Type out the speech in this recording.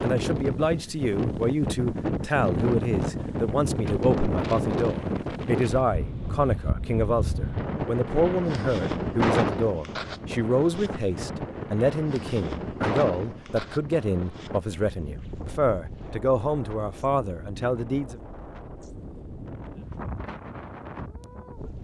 and I shall be obliged to you were you to tell who it is that wants me to open my bothy door. It is I, Connachar, King of Ulster. When the poor woman heard who was at the door, she rose with haste, and let in the king, and all that could get in of his retinue. Prefer to go home to our father and tell the deeds of